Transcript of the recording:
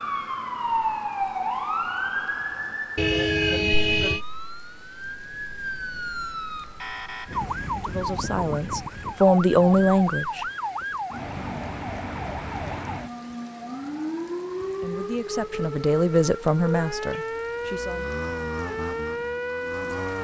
Intervals of silence formed the only language. And with the exception of a daily visit from her master, she saw